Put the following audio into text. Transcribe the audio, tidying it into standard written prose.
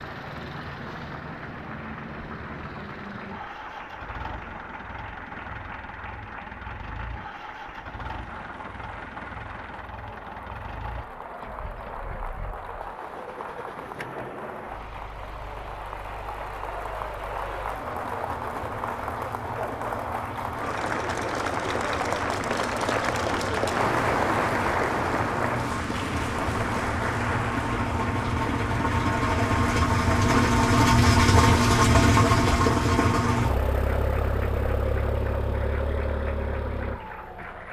(no speech)